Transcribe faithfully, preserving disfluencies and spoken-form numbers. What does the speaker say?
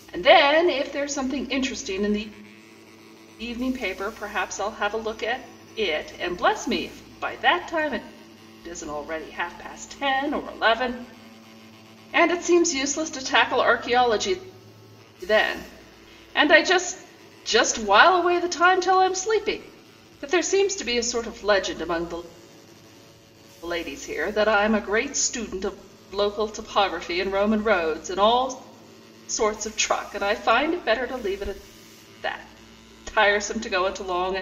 And then, if there's something interesting in the evening paper, perhaps I'll have a look at it, and bless me, if by that time it isn't already half past ten or eleven, and it seems useless to tackle archaeology then, and I just, just while away the time till I'm sleeping. But there seems to be a sort of legend among the ladies here that I'm a great student of local topography and Roman roads and all sorts of truck, and I find it better to leave it at that. Tiresome to go into long